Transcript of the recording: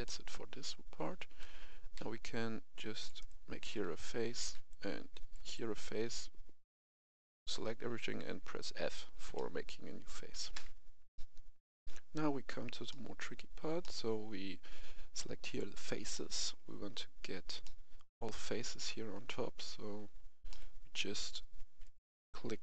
That's it for this part. Now we can just make here a face and here a face. Select everything and press F for making a new face. Now we come to the more tricky part. So we select here the faces. We want to get all faces here on top. So we just click